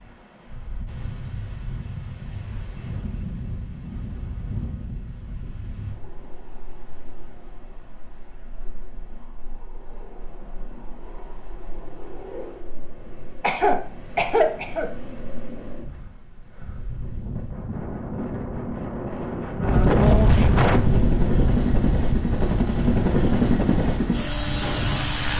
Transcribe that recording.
(no speech)